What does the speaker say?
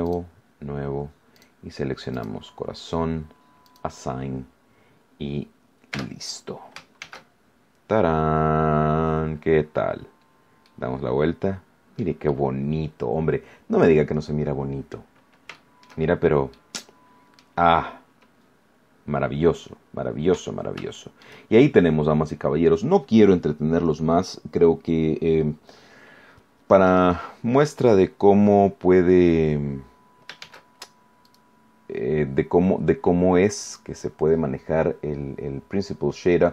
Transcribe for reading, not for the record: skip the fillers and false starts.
nuevo y seleccionamos corazón, assign y listo. ¡Tarán! ¿Qué tal? Damos la vuelta. Mire qué bonito, hombre. No me diga que no se mira bonito. Mira, pero... maravilloso, maravilloso, maravilloso. Y ahí tenemos, damas y caballeros. No quiero entretenerlos más. Creo que para muestra de cómo puede... de cómo es que se puede manejar el Principled Shader,